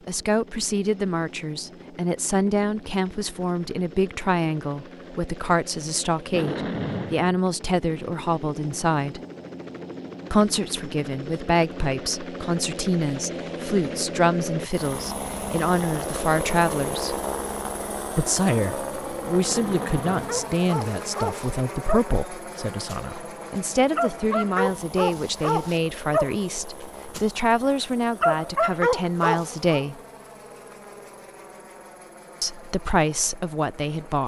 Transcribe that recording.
A scout preceded the marchers, and at sundown camp was formed in a big triangle with the carts as a stockade, the animals tethered or hobbled inside. Concerts were given with bagpipes, concertinas, flutes, drums and fiddles in honor of the far travelers. But sire, we simply could not stand that stuff without the purple, said Asana. Instead of the 30 miles a day which they had made farther east, the travelers were now glad to cover 10 miles a day. The price of what they had bought.